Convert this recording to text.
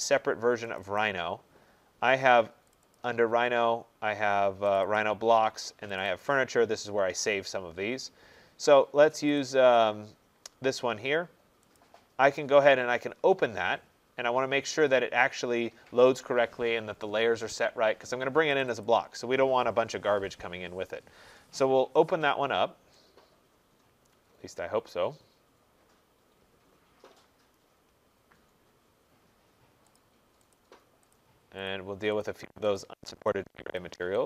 separate version of Rhino. I have, under Rhino, I have Rhino blocks, and then I have furniture. This is where I save some of these. So let's use this one here. I can go ahead and I can open that, and I want to make sure that it actually loads correctly and that the layers are set right, because I'm going to bring it in as a block, so we don't want a bunch of garbage coming in with it. So we'll open that one up. At least I hope so. And we'll deal with a few of those unsupported V-Ray materials.